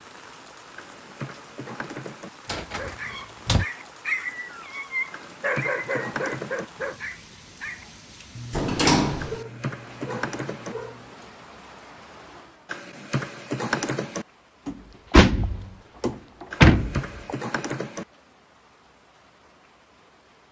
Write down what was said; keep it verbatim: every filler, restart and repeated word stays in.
(no speech)